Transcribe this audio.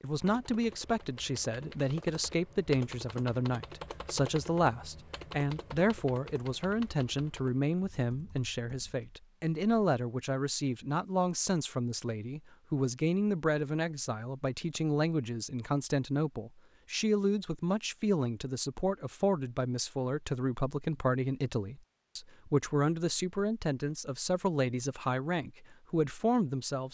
It was not to be expected, she said, that he could escape the dangers of another night, such as the last, and, therefore, it was her intention to remain with him and share his fate. And in a letter which I received not long since from this lady, who was gaining the bread of an exile by teaching languages in Constantinople, she alludes with much feeling to the support afforded by Miss Fuller to the Republican party in Italy, which were under the superintendence of several ladies of high rank, who had formed themselves